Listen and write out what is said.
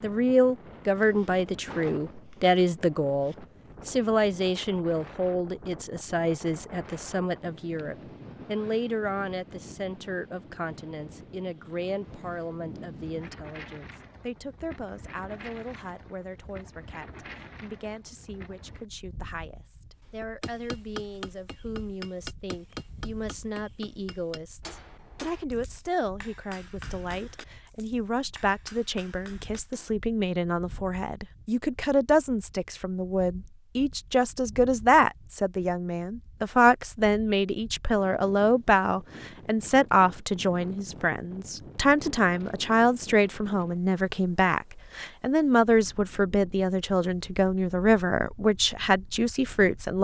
The real, governed by the true, that is the goal. Civilization will hold its assizes at the summit of Europe, and later on at the center of continents in a grand parliament of the intelligence. They took their bows out of the little hut where their toys were kept, and began to see which could shoot the highest. There are other beings of whom you must think. You must not be egoists. But I can do it still, he cried with delight, and he rushed back to the chamber and kissed the sleeping maiden on the forehead. You could cut a dozen sticks from the wood, each just as good as that, said the young man. The fox then made each pillar a low bow and set off to join his friends. Time to time, a child strayed from home and never came back, and then mothers would forbid the other children to go near the river, which had juicy fruits and